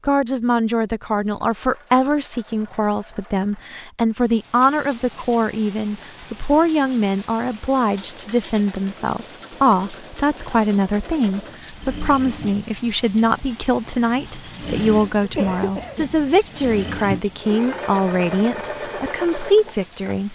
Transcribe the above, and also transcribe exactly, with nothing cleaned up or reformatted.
guards of Monsieur the Cardinal are forever seeking quarrels with them, and for the honor of the corps even, the poor young men are obliged to defend themselves. Ah, that's quite another thing. But promise me, if you should not be killed tonight, that you will go tomorrow." "'Tis a victory!" cried the king, all radiant. "A complete victory!